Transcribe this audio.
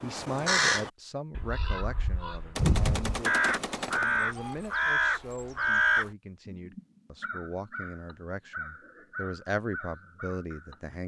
He smiled at some recollection or other. It was a minute or so before he continued. Whilst we're walking in our direction, there was every probability that the